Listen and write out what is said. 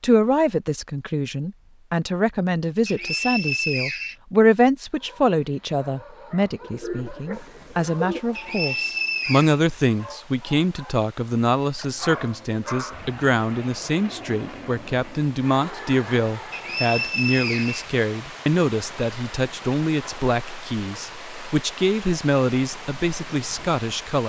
To arrive at this conclusion, and to recommend a visit to Sandyseal, were events which followed each other, medically speaking, as a matter of course. Among other things, we came to talk of the Nautilus's circumstances aground in the same strait where Captain Dumont d'Urville had nearly miscarried. I noticed that he touched only its black keys, which gave his melodies a basically Scottish colour.